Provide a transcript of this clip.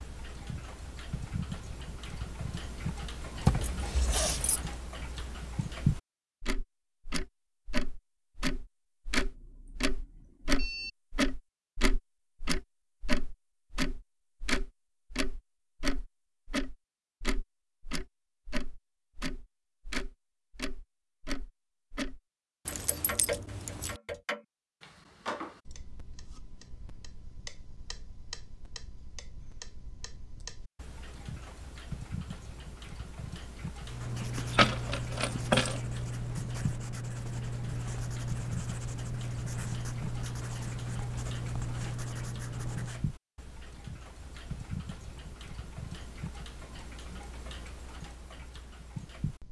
(no speech)